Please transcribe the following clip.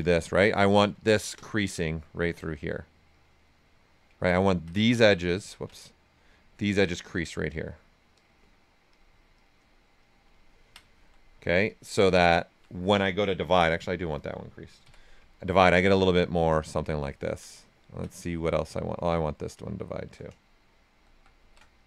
this, right? I want this creasing right through here. Right? I want these edges, whoops, these edges crease right here. Okay, so that when I go to divide, actually I do want that one creased. I divide, I get a little bit more, something like this. Let's see what else I want. Oh, I want this one to divide too.